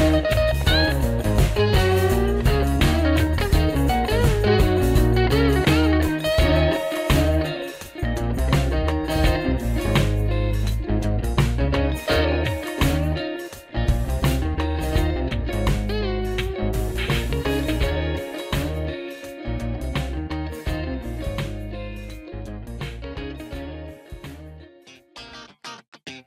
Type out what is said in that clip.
(no speech)